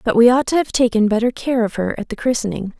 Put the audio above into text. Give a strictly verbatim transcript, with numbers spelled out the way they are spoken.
but we ought to have taken better care of her at the christening.